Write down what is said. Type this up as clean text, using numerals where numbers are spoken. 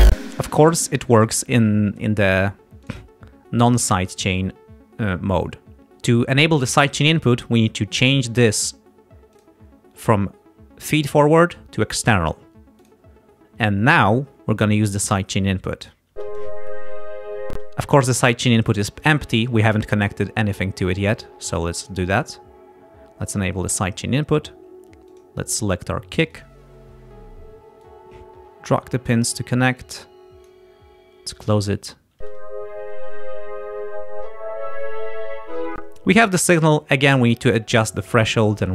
Of course, it works in the non-sidechain mode. To enable the sidechain input, we need to change this from feed forward to external. And now we're going to use the sidechain input. Of course, the sidechain input is empty. We haven't connected anything to it yet. So let's do that. Let's enable the sidechain input. Let's select our kick. Drag the pins to connect. Let's close it. We have the signal. Again, we need to adjust the threshold and